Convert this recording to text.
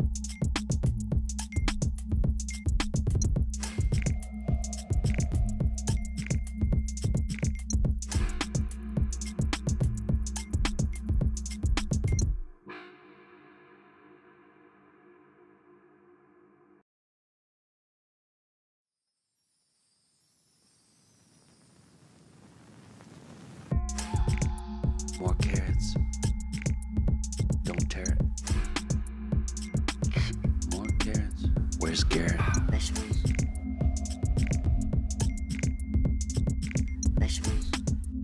More carrots. Don't tear it. More carrots. Where's Garrett? Vegetables.